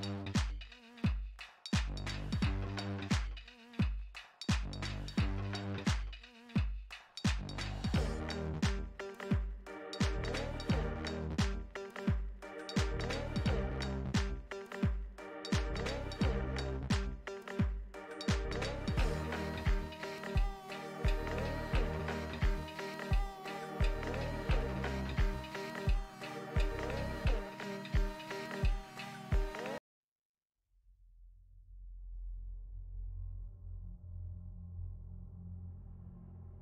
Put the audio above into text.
(no speech)